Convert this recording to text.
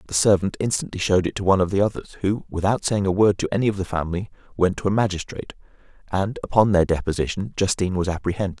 The servant instantly showed it to one of the others, who, without saying a word to any of the family, went to a magistrate, and, upon their deposition, Justine was apprehended.